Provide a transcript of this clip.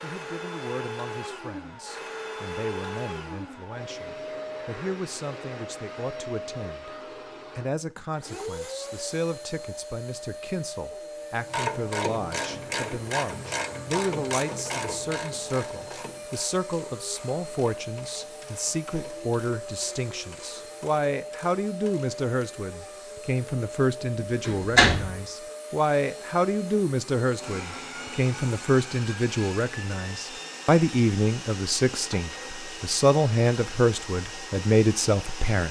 He had given the word among his friends, and they were many and influential, that here was something which they ought to attend. And as a consequence, the sale of tickets by Mr. Kinsel, acting for the lodge, had been large. They were the lights of a certain circle, the circle of small fortunes and secret order distinctions. "Why, how do you do, Mr. Hurstwood?" came from the first individual recognized. "Why, how do you do, Mr. Hurstwood?" came from the first individual recognized. By the evening of the 16th, the subtle hand of Hurstwood had made itself apparent.